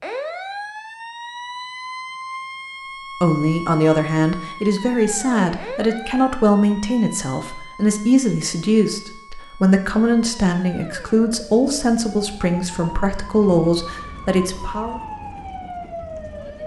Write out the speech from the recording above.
Only, on the other hand, it is very sad that it cannot well maintain itself and is easily seduced, when the common understanding excludes all sensible springs from practical laws that its power